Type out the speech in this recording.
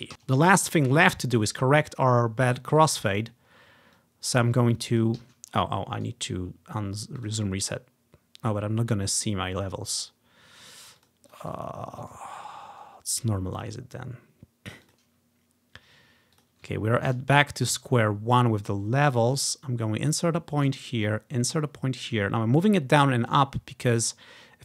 The last thing left to do is correct our bad crossfade. So I'm going to, I need to resume reset. Oh, but I'm not gonna see my levels. Let's normalize it then. Okay, we're back to square one with the levels. I'm going to insert a point here, insert a point here. Now I'm moving it down and up because